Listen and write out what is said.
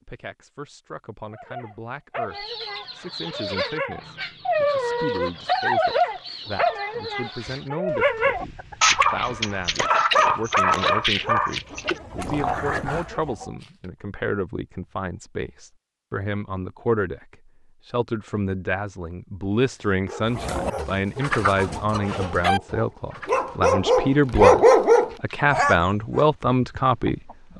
pickaxe first struck upon a kind of black earth, 6 inches in thickness, which is speedily disposed of. That which would present no difficulty to 1,000 navvies working in open country would be, of course, more troublesome in a comparatively confined space. For him on the quarterdeck, sheltered from the dazzling, blistering sunshine by an improvised awning of brown sailcloth, lounged Peter Blood, a calf-bound, well-thumbed copy